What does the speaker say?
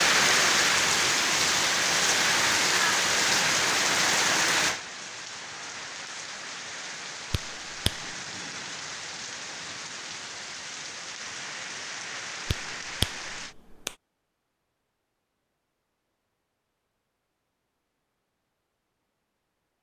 (no speech)